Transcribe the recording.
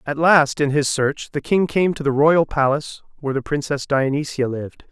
At last, in his search, the king came to the royal palace where the Princess Dionysia lived.